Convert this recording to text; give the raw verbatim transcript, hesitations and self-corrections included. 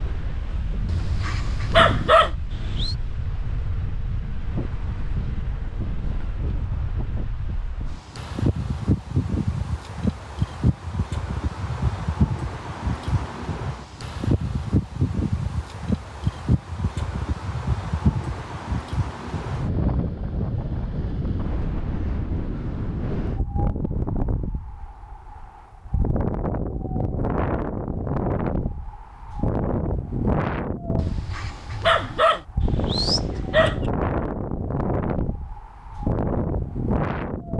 (no speech)